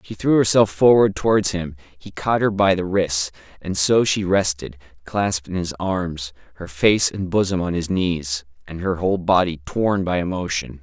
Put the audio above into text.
She threw herself forward towards him. He caught her by the wrists, and so she rested, clasped in his arms, her face and bosom on his knees, and her whole body torn by emotion.